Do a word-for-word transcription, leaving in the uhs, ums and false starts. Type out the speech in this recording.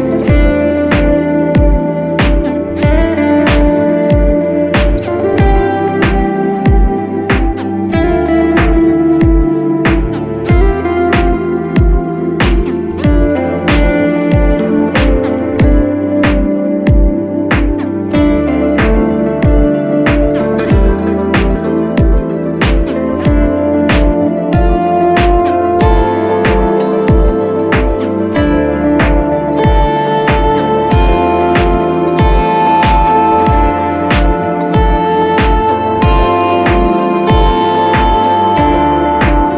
(no speech)